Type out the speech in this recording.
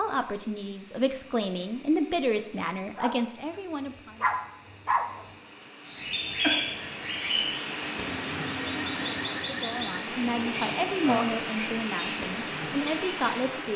opportunities of exclaiming in the bitterest manner against everyone upon to go along to magnify every molehill entering a mountain and every thoughtless stream